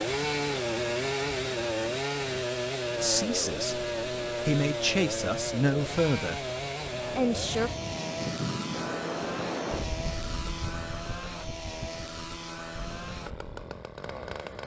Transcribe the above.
ceases, he may chase us no further. And sure.